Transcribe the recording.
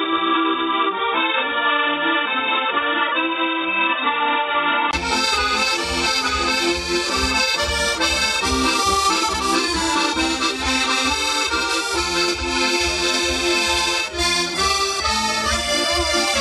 (no speech)